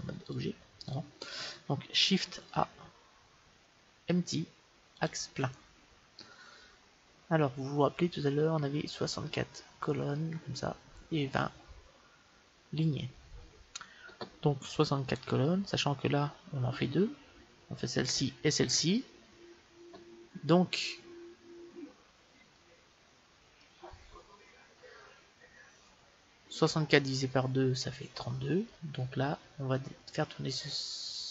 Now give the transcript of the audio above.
objet. Non. Donc Shift A, empty, axe plein. Alors vous vous rappelez tout à l'heure on avait 64 colonnes comme ça et 20 lignées. Donc 64 colonnes, sachant que là on en fait deux, on fait celle-ci et celle-ci. Donc « 64 divisé par 2, ça fait 32. Donc là, on va faire tourner